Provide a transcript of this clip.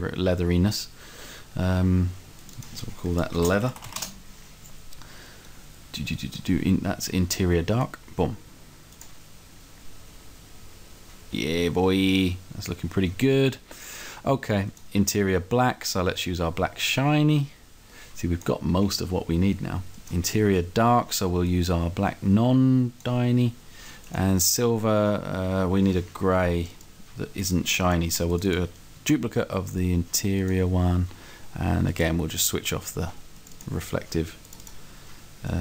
leatheriness. So we'll call that leather. That's interior dark. Boom. Yeah, boy, that's looking pretty good. Okay, interior black, so let's use our black shiny. See, we've got most of what we need now. Interior dark, so we'll use our black non-diny. And silver, we need a grey that isn't shiny, so we'll do a duplicate of the interior one. And again, we'll just switch off the reflective